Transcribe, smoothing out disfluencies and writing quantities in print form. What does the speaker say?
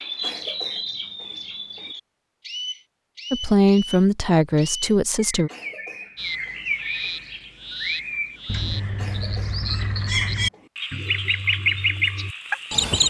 The plane from the Tigris to its sister.